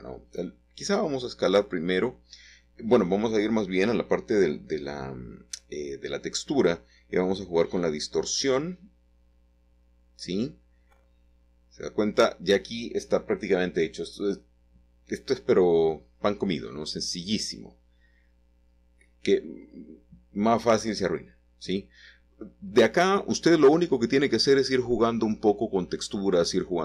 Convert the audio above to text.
¿no? Quizá vamos a escalar primero. Bueno, vamos a ir más bien a la parte de la textura y vamos a jugar con la distorsión. ¿Sí? ¿Se da cuenta? Ya aquí está prácticamente hecho. Esto es pero pan comido, ¿no? Sencillísimo. Que más fácil se arruina, ¿sí? De acá, usted lo único que tiene que hacer es ir jugando un poco con texturas, ir jugando